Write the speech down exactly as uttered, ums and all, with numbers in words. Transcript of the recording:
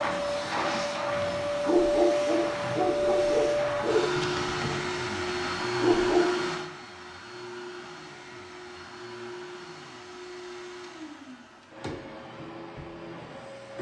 (no speech)